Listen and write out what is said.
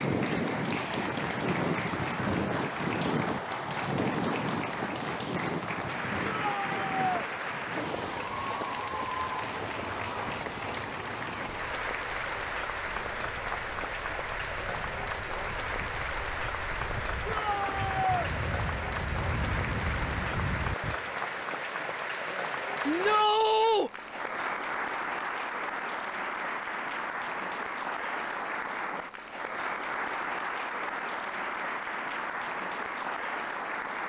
No!